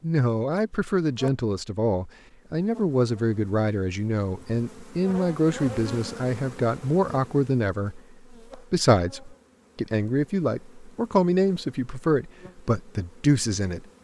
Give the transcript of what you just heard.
No, I prefer the gentlest of all. I never was a very good rider, as you know, and in my grocery business I have got more awkward than ever. Besides, get angry if you like, or call me names if you prefer it, but the deuce is in it.